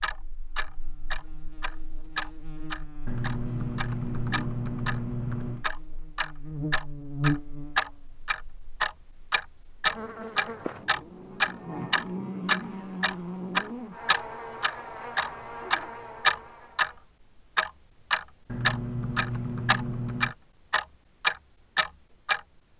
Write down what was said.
(no speech)